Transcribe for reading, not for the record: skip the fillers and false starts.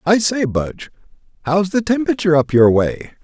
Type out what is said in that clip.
I say, Budge, how's the temperature up your way?